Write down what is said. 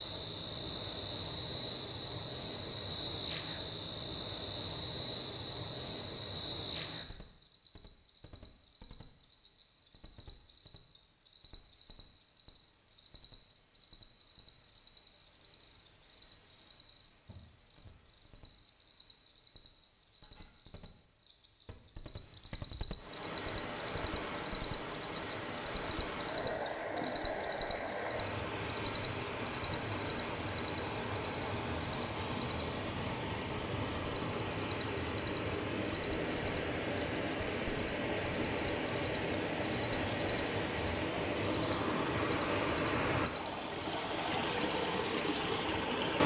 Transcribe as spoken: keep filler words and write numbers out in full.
(no speech)